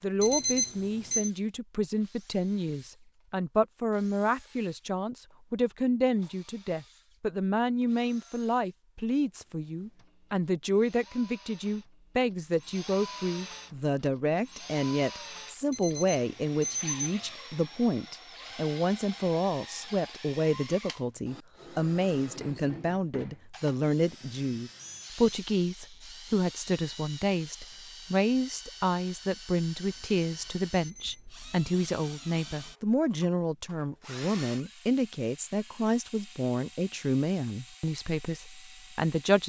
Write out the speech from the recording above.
The law bids me send you to prison for 10 years, and but for a miraculous chance would have condemned you to death. But the man you maimed for life pleads for you, and the jury that convicted you begs that you go free." The direct and yet simple way in which he reached the point, and once and for all swept away the difficulty, amazed and confounded the learned Jew. Portuguese, who had stood as one dazed, raised eyes that brimmed with tears to the bench and to his old neighbor. The more general term woman indicates that Christ was born a true man. Newspapers and the judges